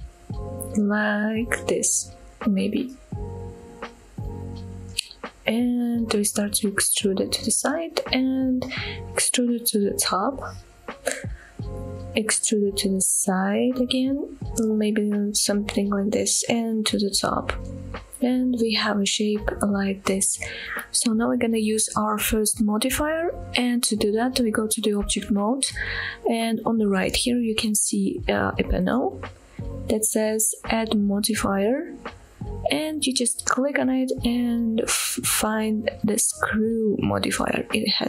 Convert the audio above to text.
like this maybe, and we start to extrude it to the side and extrude it to the top, extrude it to the side again, maybe something like this, and to the top, and we have a shape like this. So now we're gonna use our first modifier, and to do that we go to the object mode, and on the right here you can see a panel that says add modifier, and you just click on it and find the screw modifier. It has